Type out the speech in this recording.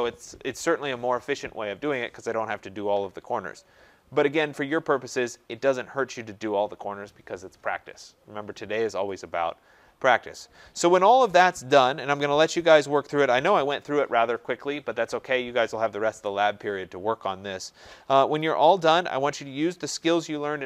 it's certainly a more efficient way of doing it because I don't have to do all of the corners. But again, for your purposes, it doesn't hurt you to do all the corners because it's practice. Remember, today is always about practice. So when all of that's done, and I'm going to let you guys work through it. I know I went through it rather quickly, but that's okay. You guys will have the rest of the lab period to work on this. When you're all done, I want you to use the skills you learned